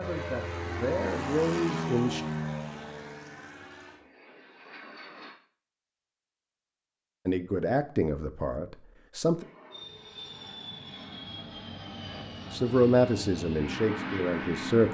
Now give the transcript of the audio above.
Very any good acting of the part, something of romanticism in Shakespeare and his circle.